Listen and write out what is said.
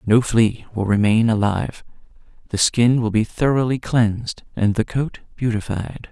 No flea will remain alive. The skin will be thoroughly cleansed and the coat beautified.